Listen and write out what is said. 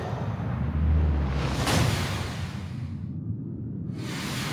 (no speech)